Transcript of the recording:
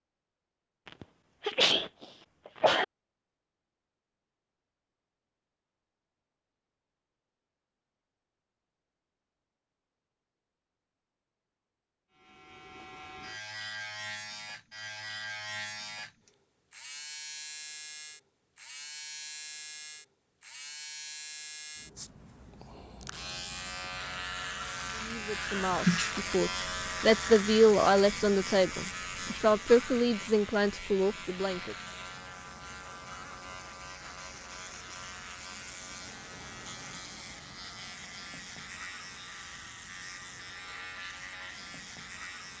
Leave with the mouse, he quotes. That's the veal I left on the table. I felt perfectly disinclined to pull off the blanket.